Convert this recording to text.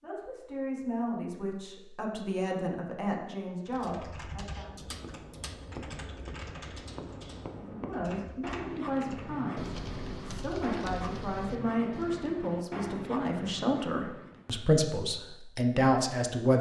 Those mysterious maladies which, up to the advent of Aunt Jane's job, was taken by surprise. So much by surprise that my first impulse was to fly for shelter. Principles and doubts as to whether